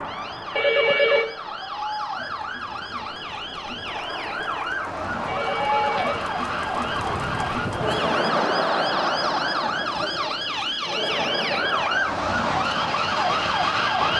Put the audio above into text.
(no speech)